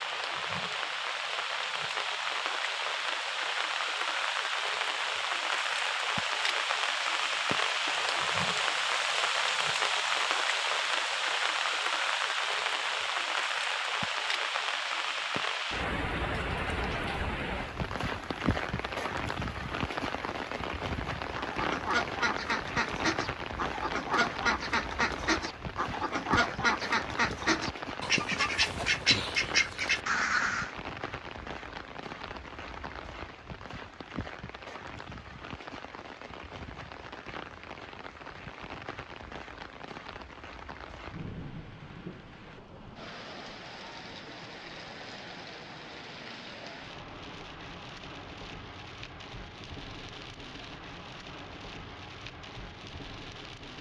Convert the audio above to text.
(no speech)